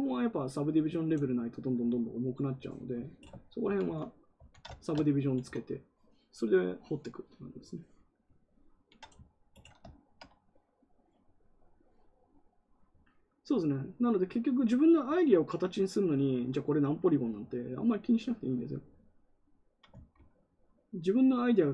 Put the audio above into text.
はやっぱサブディビジョンレベルないとどんどん重くなっちゃうので、そこら辺はサブディビジョンつけて、それで掘っていくって感じですね。そうですね。なので結局自分のアイディアを形にするのに、じゃあこれ何ポリゴンなんてあんまり気にしなくていいんですよ。自分のアイディアが